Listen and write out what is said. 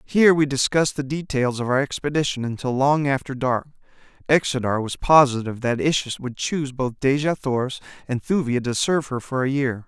Here we discussed the details of our expedition until long after dark. Ixodar was positive that Ishis would choose both Dejah Thoris and Thuvia to serve her for a year.